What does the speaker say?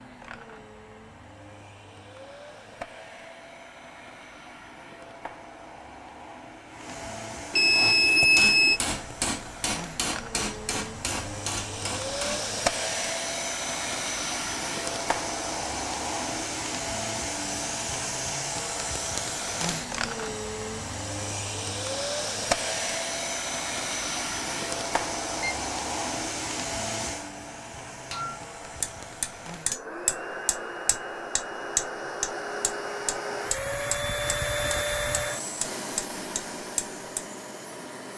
(no speech)